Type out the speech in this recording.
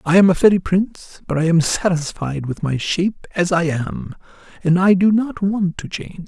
I am a fairy prince, but I am satisfied with my shape as I am, and I do not want to change.